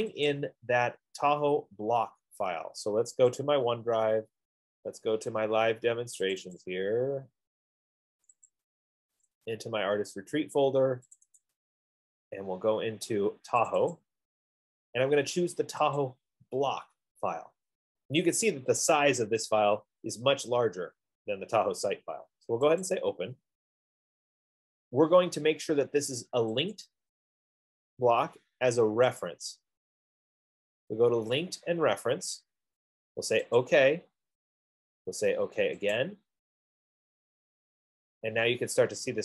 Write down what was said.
in that Tahoe block file. So let's go to my OneDrive. Let's go to my live demonstrations here, into my Artist Retreat folder, and we'll go into Tahoe. And I'm going to choose the Tahoe block file. And you can see that the size of this file is much larger than the Tahoe site file. So we'll go ahead and say open. We're going to make sure that this is a linked block as a reference. We'll go to linked and reference. We'll say okay. We'll say okay again. And now you can start to see this